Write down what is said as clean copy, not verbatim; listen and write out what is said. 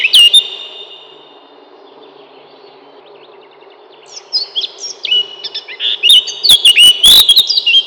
(no speech)